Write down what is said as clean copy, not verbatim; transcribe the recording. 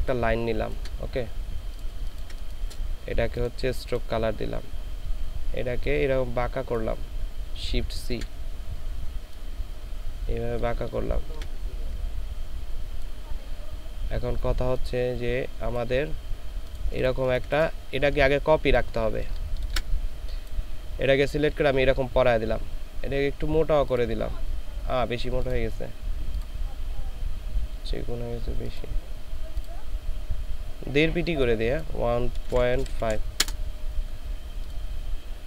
একটা লাইন নিলাম ওকে এটাকে হচ্ছে স্ট্রোক কালার দিলাম এটাকে এরকম বাঁকা করলাম শিফট সি এইভাবে বাঁকা করলাম এখন কথা হচ্ছে যে আমাদের এরকম একটা এটাকে আগে কপি রাখতে হবে এটাকে সিলেক্ট করে আমি এরকম পরায় দিলাম এটাকে একটু মোটাও করে দিলাম বেশি মোটা হয়ে গেছে চিকন হয়ে গেছে বেশি 1.5 পিটি করে দেয়া 1.5